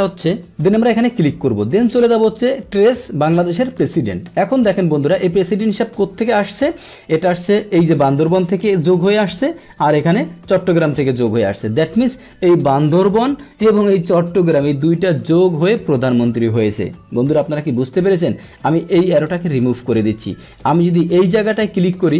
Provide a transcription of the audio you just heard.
হচ্ছে দেন আমরা এখানে ক্লিক করব, দেন চলে যাব হচ্ছে ট্রেস বাংলাদেশের প্রেসিডেন্ট। এখন দেখেন বন্ধুরা এই প্রেসিডেন্ট হিসাব কোত্থেকে আসছে, এটা আসছে এই যে বান্দরবন থেকে যোগ হয়ে আসছে আর এখানে চট্টগ্রাম থেকে যোগ হয়ে আসছে। দ্যাট মিনস এই বান্দরবন এবং এই চট্টগ্রাম এই দুইটা যোগ হয়ে প্রধানমন্ত্রী হয়েছে। বন্ধুরা আপনারা কি বুঝতে পেরেছেন? আমি এই অ্যারোটাকে রিমুভ করে দিচ্ছি। আমি যদি এই জায়গাটায় ক্লিক করি